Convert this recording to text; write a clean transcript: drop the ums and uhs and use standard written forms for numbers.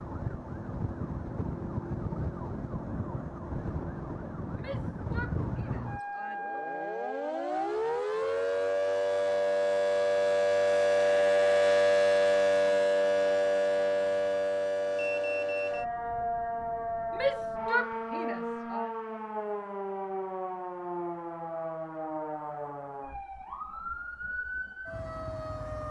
(no speech)